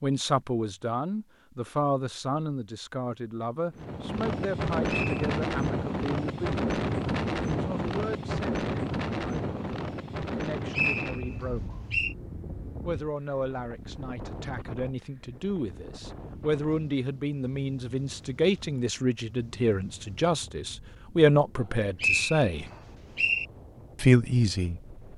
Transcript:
When supper was done, the father, son, and the discarded lover smoked their pipes together amicably in the billiard room. There was not a word said in connection with Marie Bromar. Whether or no Alaric's night attack had anything to do with this, whether Undy had been the means of instigating this rigid adherence to justice, we are not prepared to say. Feel easy.